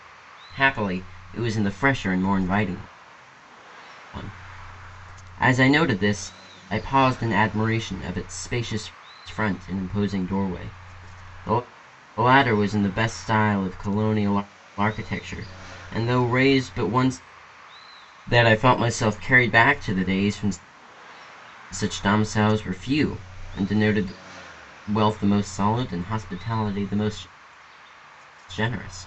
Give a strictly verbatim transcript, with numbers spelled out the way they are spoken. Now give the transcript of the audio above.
Happily, it was in the fresher and more inviting one. As I noted this, I paused in admiration of its spacious front and imposing doorway. The latter was in the best style of colonial architecture, and though raised but once, that I felt myself carried back to the days when such domiciles were few, and denoted wealth the most solid and hospitality the most generous.